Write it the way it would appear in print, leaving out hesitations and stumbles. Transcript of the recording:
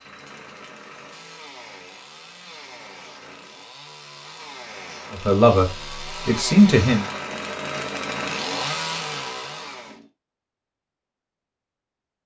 Of her lover, it seemed to him